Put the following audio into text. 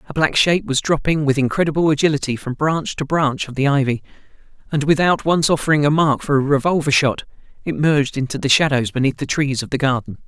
A black shape was dropping with incredible agility from branch to branch of the ivy, and without once offering a mark for a revolver shot, it merged into the shadows beneath the trees of the garden.